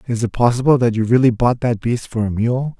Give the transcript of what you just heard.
Is it possible that you really bought that beast for a mule?